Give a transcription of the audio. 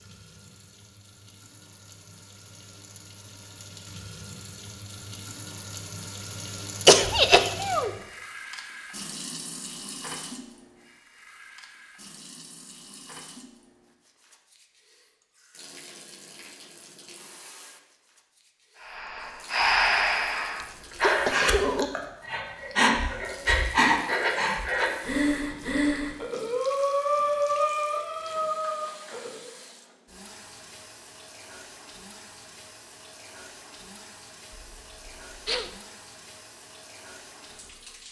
(no speech)